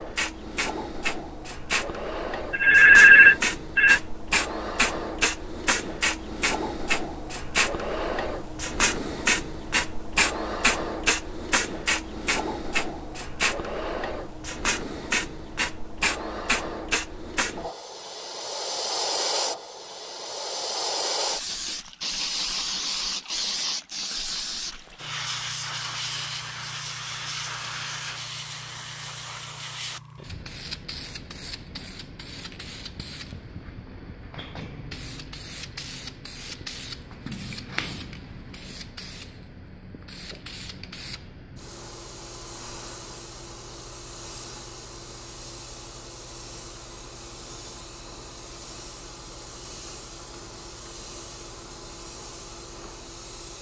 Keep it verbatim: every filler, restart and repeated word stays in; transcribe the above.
(no speech)